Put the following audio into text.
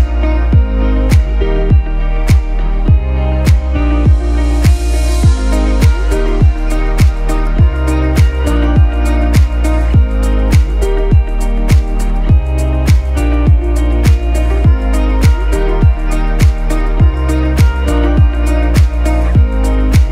(no speech)